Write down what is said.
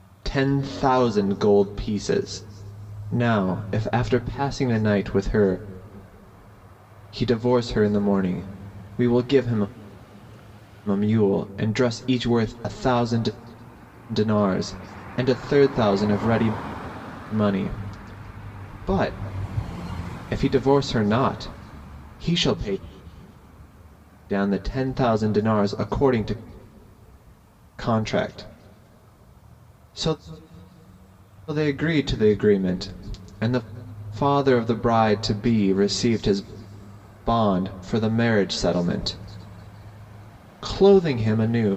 10,000 gold pieces. Now, if after passing the night with her he divorce her in the morning, we will give him a mule and dress each worth 1,000 dinars, and 1,000 of ready money. But if he divorce her not, he shall pay down the 10,000 dinars according to contract. So they agreed to the agreement, and the father of the bride-to-be received his bond for the marriage settlement, clothing him anew